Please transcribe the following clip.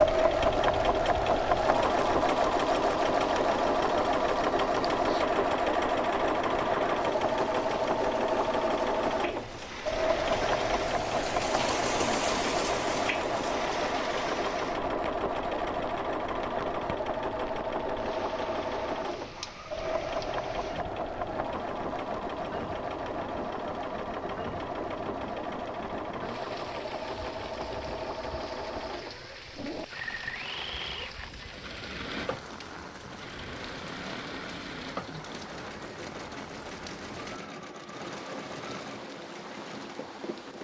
(no speech)